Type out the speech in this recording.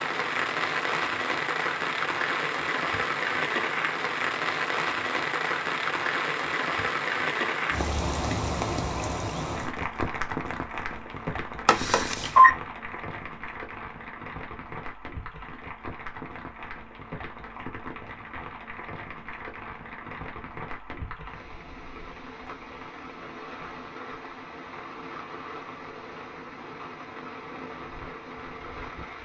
(no speech)